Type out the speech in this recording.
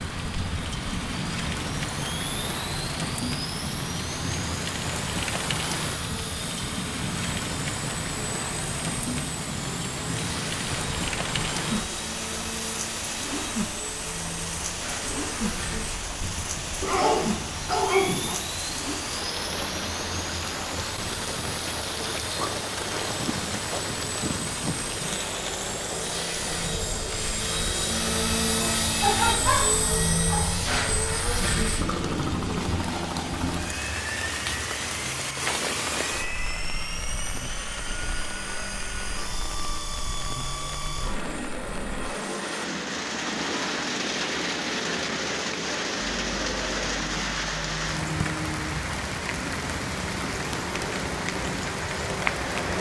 (no speech)